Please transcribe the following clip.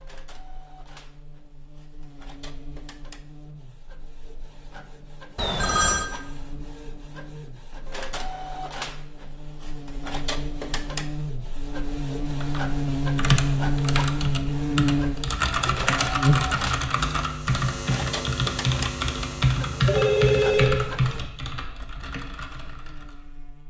(no speech)